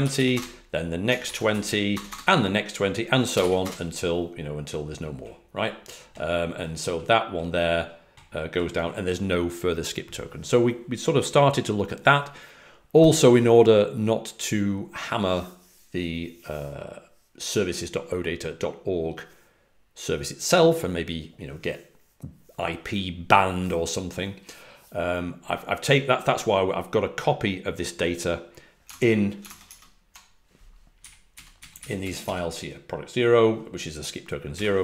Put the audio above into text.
20, then the next 20, and the next 20, and so on until, you know, until there's no more, right? And so that one there goes down, and there's no further skip token. So we sort of started to look at that. Also, in order not to hammer the services.odata.org service itself and maybe, you know, get IP banned or something, I've taken that. That's why I've got a copy of this data in these files here. Product 0, which is a skip token 0,